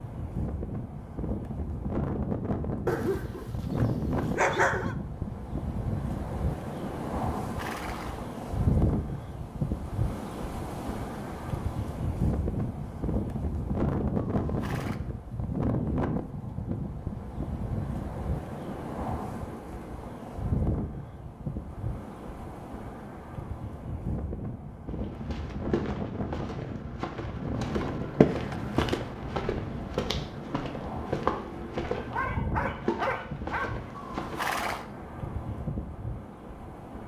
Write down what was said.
(no speech)